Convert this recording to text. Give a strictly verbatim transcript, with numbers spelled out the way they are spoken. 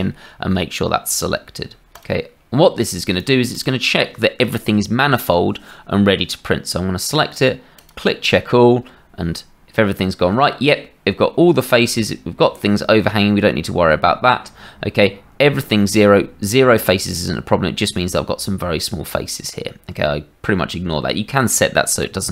and make sure that's selected. Okay, and what this is going to do is it's going to check that everything is manifold and ready to print. So I'm going to select it, click check all, and if everything's gone right, yep, we've got all the faces, we've got things overhanging, we don't need to worry about that. Okay, everything's zero, zero faces isn't a problem, it just means that I've got some very small faces here. Okay, I pretty much ignore that. You can set that so it doesn't